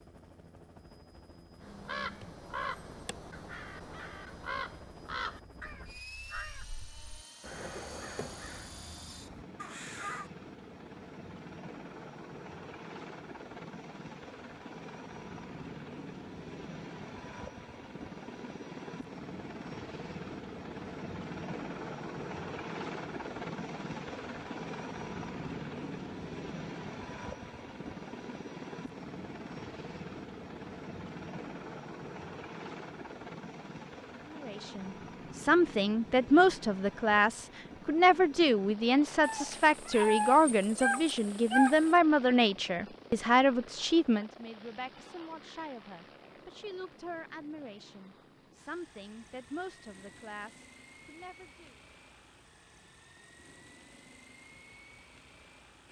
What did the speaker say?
Something that most of the class could never do with the unsatisfactory gargons of vision given them by Mother Nature. His height of achievement made Rebecca somewhat shy of her, but she looked her admiration. Something that most of the class could never do.